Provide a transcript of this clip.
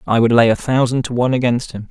I would lay 1,000 to 1 against him.